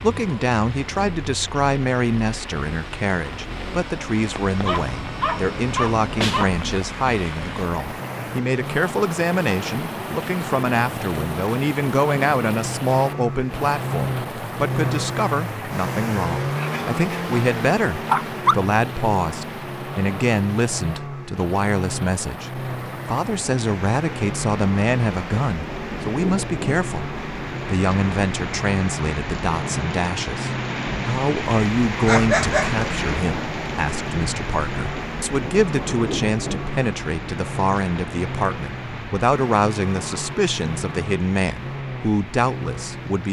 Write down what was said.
Looking down, he tried to descry Mary Nestor in her carriage, but the trees were in the way, their interlocking branches hiding the girl. He made a careful examination, looking from an after window and even going out on a small open platform, but could discover nothing wrong. "I think we had better." The lad paused and again listened to the wireless message. "Father says Eradicate saw the man have a gun, so we must be careful." The young inventor translated the dots and dashes. "How are you going to capture him?" asked Mr. Parker. This would give the two a chance to penetrate to the far end of the apartment without arousing the suspicions of the hidden man, who doubtless would be